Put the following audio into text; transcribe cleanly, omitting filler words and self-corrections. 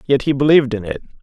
yet he believed in it.